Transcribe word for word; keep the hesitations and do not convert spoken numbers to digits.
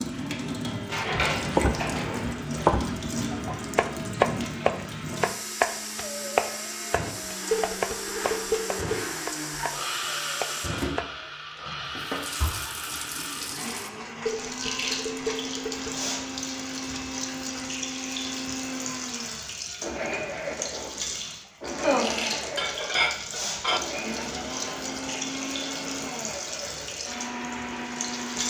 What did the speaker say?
(no speech)